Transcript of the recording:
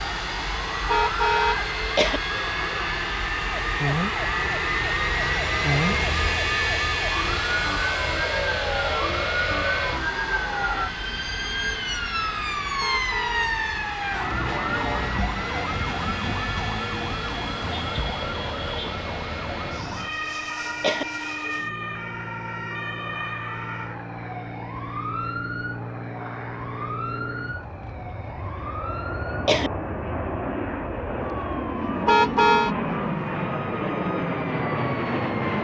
Mhm, mhm.